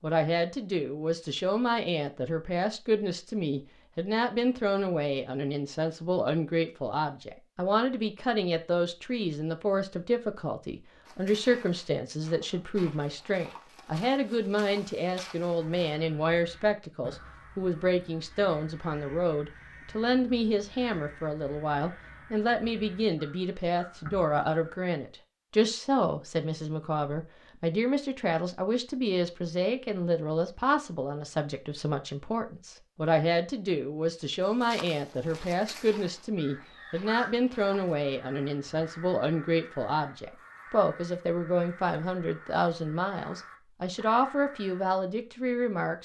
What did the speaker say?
What I had to do was to show my aunt that her past goodness to me had not been thrown away on an insensible, ungrateful object. I wanted to be cutting at those trees in the forest of difficulty, under circumstances that should prove my strength. I had a good mind to ask an old man in wire spectacles, who was breaking stones upon the road, to lend me his hammer for a little while, and let me begin to beat a path to Dora out of granite. "Just so," said Mrs. Micawber. "My dear Mr. Traddles, I wish to be as prosaic and literal as possible on a subject of so much importance." What I had to do was to show my aunt that her past goodness to me had not been thrown away on an insensible, ungrateful object. Spoke as if they were going 500,000 miles. I should offer a few valedictory remarks